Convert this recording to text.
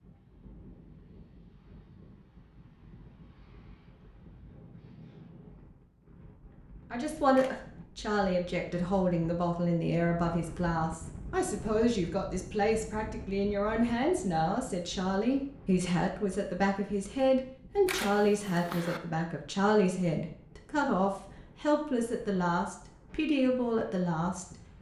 I just wonder... Charlie objected, holding the bottle in the air above his glass. I suppose you've got this place practically in your own hands now, said Charlie. His hat was at the back of his head, and Charlie's hat was at the back of Charlie's head. Cut off, helpless at the last, pitiable at the last,